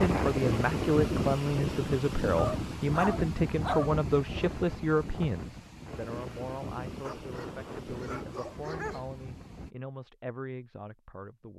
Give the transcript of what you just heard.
for the immaculate cleanliness of his apparel, he might have been taken for one of those shiftless Europeans that are a moral eye towards the respectability of the foreign colony in almost every exotic part of the world.